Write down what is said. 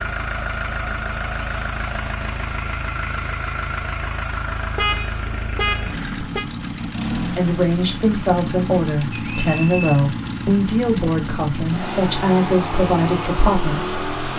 And ranged themselves in order, 10 in a row, in deal board coffin such as is provided for paupers,